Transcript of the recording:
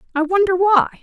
I wonder why.